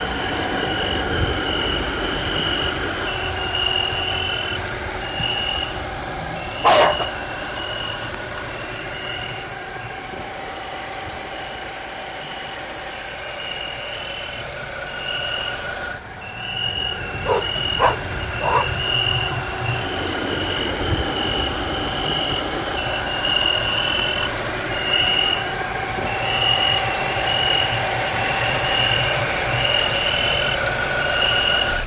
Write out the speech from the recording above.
(no speech)